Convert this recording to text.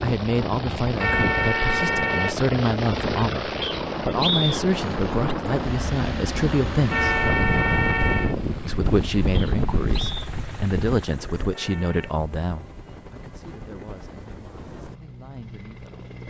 I had made all the fight I could by persisting in asserting my love for Olive, but all my assertions were brushed lightly aside as trivial things. The ease with which she made her inquiries, and the diligence with which she noted all down, I could see that there was in her mind something lying beneath it all.